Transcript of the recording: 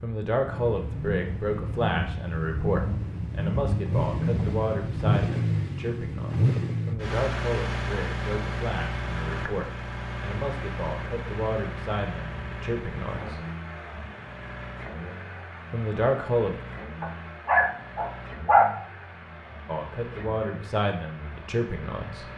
From the dark hull of the brig broke a flash and a report, and a musket ball cut the water beside him, chirping noise. From the dark hull of the brig broke a flash and a report, and a musket ball cut the water beside him, chirping noise. From the dark hull of the ball cut the water beside them with a chirping noise.